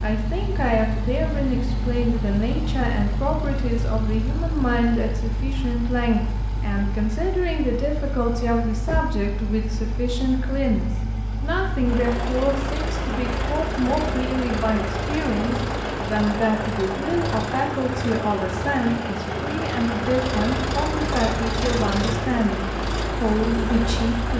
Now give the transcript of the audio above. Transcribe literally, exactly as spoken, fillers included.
I think I have therein explained the nature and properties of the human mind at sufficient length, and considering the difficulty of the subject with sufficient clearness. Nothing therefore seems to be taught more clearly by experience than that the will or faculty of assent is free and different from the faculty of understanding, wholly the chief